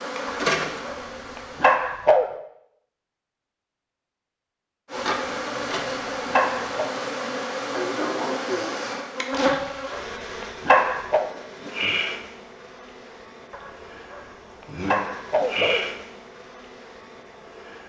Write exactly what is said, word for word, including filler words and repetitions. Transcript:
Mm-hmm.